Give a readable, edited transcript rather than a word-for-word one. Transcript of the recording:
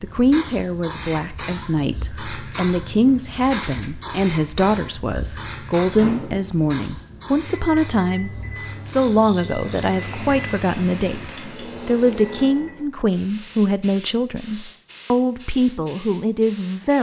The queen's hair was black as night, and the king's had been, and his daughter's was, golden as morning. Once upon a time, so long ago that I have quite forgotten the date, there lived a king and queen who had no children. Old people whom it is very